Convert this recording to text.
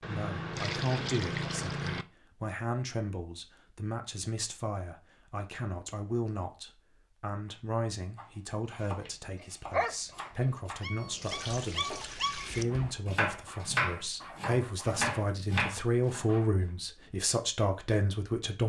No, I can't do it, said he. My hand trembles. The match has missed fire. I cannot, I will not. And, rising, he told Herbert to take his place. Pencroft had not struck hard enough, fearing to rub off the phosphorus. The cave was thus divided into 3 or 4 rooms, if such dark dens with which a